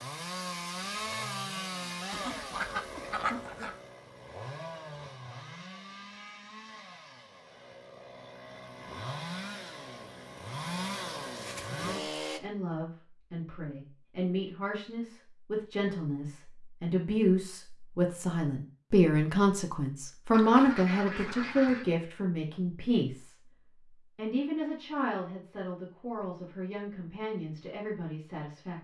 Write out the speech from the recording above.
And love and pray, and meet harshness with gentleness, and abuse with silence, fear and consequence. For Monica had a particular gift for making peace, and even as a child had settled the quarrels of her young companions to everybody's satisfaction.